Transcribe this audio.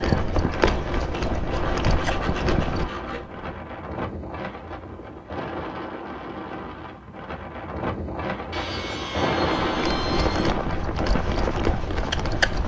(no speech)